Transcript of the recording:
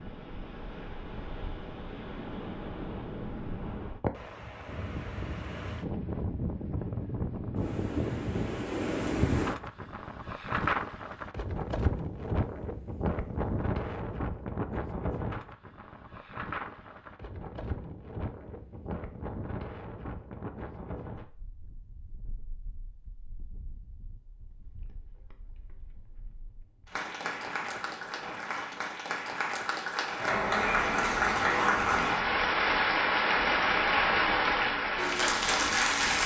(no speech)